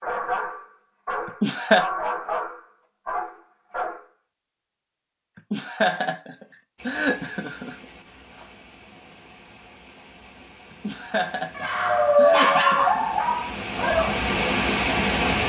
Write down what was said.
(no speech)